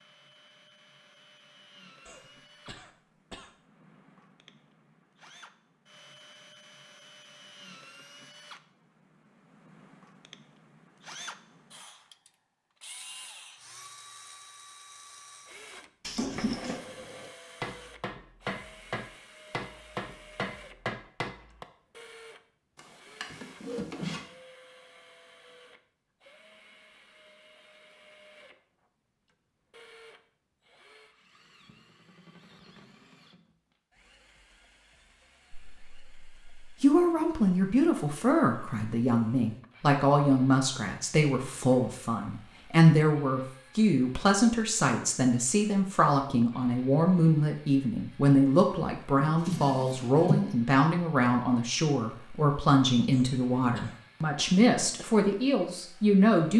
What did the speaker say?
"You are rumpling your beautiful fur," cried the young mink. Like all young muskrats, they were full of fun, and there were few pleasanter sights than to see them frolicking on a warm moonlit evening, when they looked like brown balls rolling and bounding around on the shore or plunging into the water. "Much missed, for the eels, you know, do